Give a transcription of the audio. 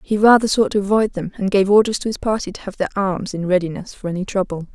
He rather sought to avoid them and gave orders to his party to have their arms in readiness for any trouble.